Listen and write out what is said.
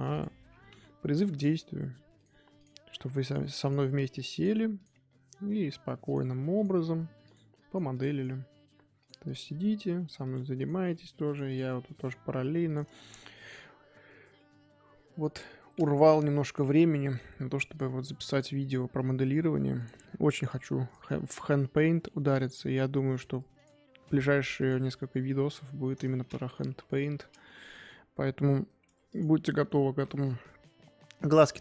а призыв к действию. Чтобы вы со мной вместе сели и спокойным образом помоделили. То есть сидите, со мной занимаетесь тоже. Я вот тут тоже параллельно вот урвал немножко времени на то, чтобы вот записать видео про моделирование. Очень хочу в HandPaint удариться. Я думаю, что ближайшие несколько видосов будет именно про HandPaint. Поэтому будьте готовы к этому. Глазки